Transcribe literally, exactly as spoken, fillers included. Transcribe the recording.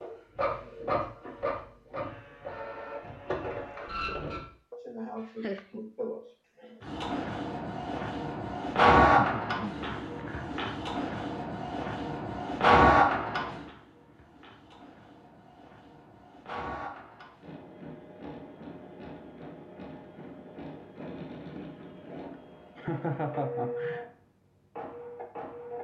In the house with, with pillows.